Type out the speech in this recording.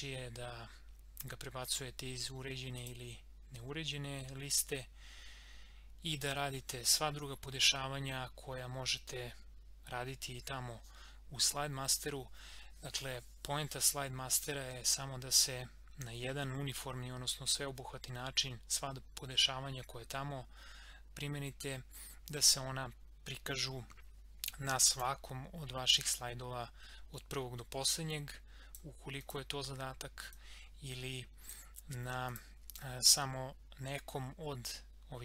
je da ga prebacujete iz uređene ili neuređene liste i da radite sva druga podešavanja koja možete raditi i tamo u Slide Masteru. Dakle, poenta Slide Mastera je samo da se na jedan uniformni, odnosno sveobuhvatni način sva podešavanja koje tamo primenite, da se ona prikažu na svakom od vaših slajdova od prvog do posljednjeg, ukoliko je to zadatak, ili na samo nekom od